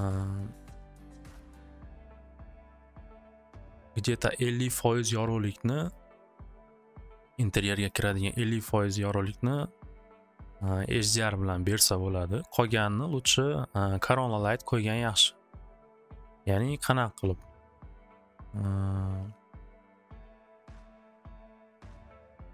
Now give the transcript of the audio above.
Где-то 50% yorug'likni, interyerga kiradigan 50% yorug'likni HDR bilan bersa bo'ladi. Qolganini lutchi Corona Light qo'ygan yaxshi. Ya'ni qanaqa qilib